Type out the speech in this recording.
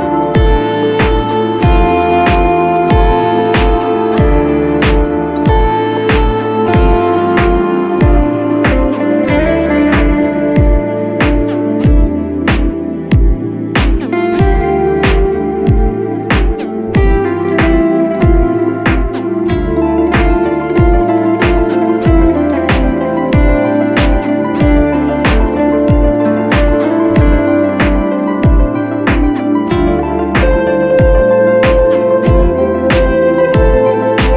(no speech)